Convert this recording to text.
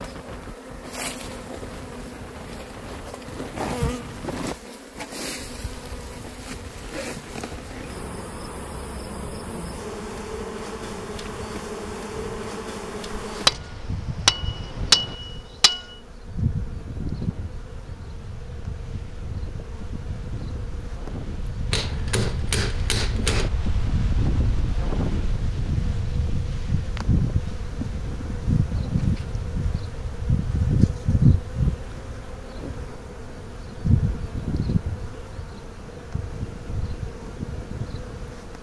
(no speech)